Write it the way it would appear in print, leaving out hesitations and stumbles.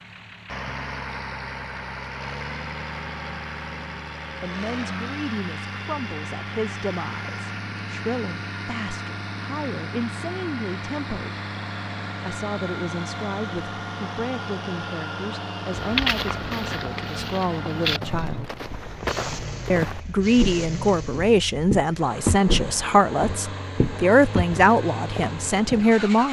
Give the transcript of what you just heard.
The men's greediness crumbles at his demise. Shriller, faster, higher, insanely tempoed. I saw that it was inscribed with Hebraic-looking characters, as unlike as possible to the scrawl of a little child. They're greedy in corporations and licentious harlots. The Earthlings outlawed him, sent him here to Mars.